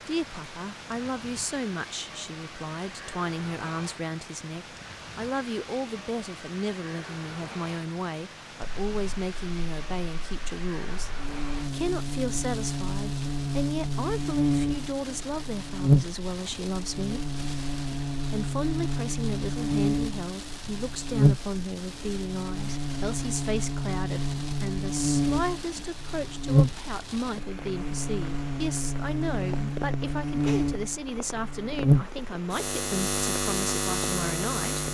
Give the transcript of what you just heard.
"Dear Papa, I love you so much," she replied, twining her arms round his neck. "I love you all the better for never letting me have my own way, but always making me obey and keep to rules. I cannot feel satisfied, and yet I believe few daughters love their fathers as well as she loves me." And fondly pressing the little hand he held, he looks down upon her with beaming eyes. Elsie's face clouded, and the slightest approach to a pout might have been perceived. "Yes, I know, but if I could get into the city this afternoon, I think I might get them to promise it by tomorrow night."